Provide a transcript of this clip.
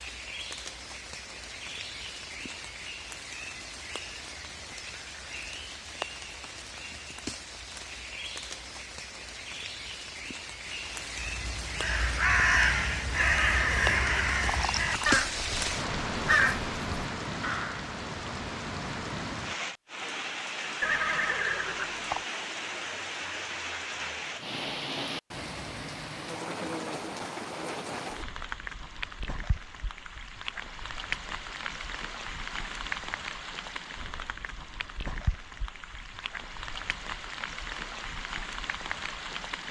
(no speech)